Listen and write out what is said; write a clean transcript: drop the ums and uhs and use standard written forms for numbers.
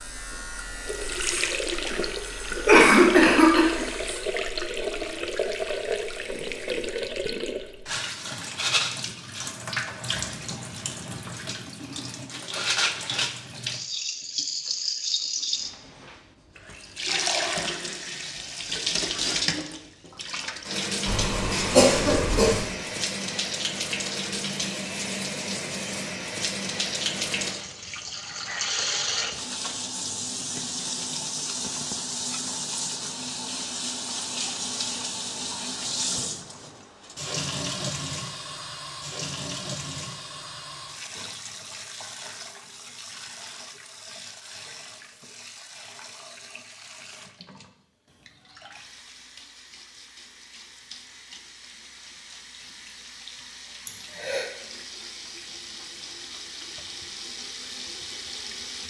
(no speech)